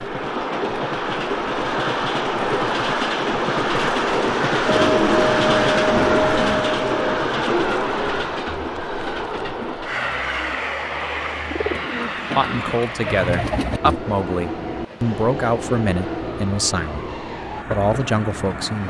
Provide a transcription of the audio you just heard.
Hot and cold together. Up, Mowgli. Broke out for a minute and was silent, but all the jungle folk soon